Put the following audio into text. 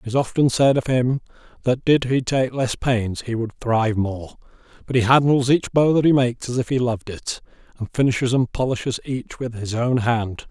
It is often said of him that did he take less pains he would thrive more, but he handles each bow that he makes as if he loved it, and finishes and polishes each with his own hand.